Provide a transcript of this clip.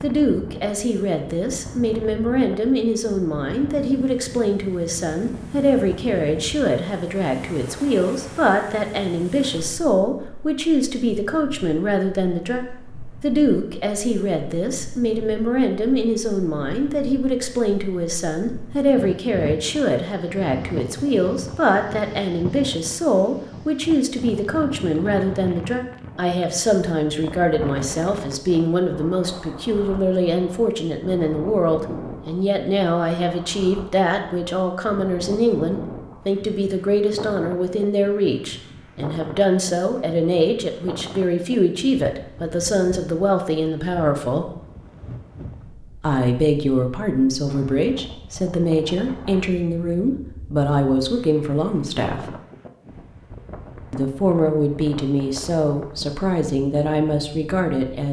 The Duke, as he read this, made a memorandum in his own mind that he would explain to his son that every carriage should have a drag to its wheels, but that an ambitious soul would choose to be the coachman rather than The Duke, as he read this, made a memorandum in his own mind that he would explain to his son that every carriage should have a drag to its wheels, but that an ambitious soul would choose to be the coachman rather than the driver. I have sometimes regarded myself as being one of the most peculiarly unfortunate men in the world, and yet now I have achieved that which all commoners in England think to be the greatest honor within their reach, and have done so at an age at which very few achieve it, but the sons of the wealthy and the powerful. "I beg your pardon, Silverbridge," said the Major, entering the room, "but I was looking for Longstaff." The former would be to me so surprising that I must regard it as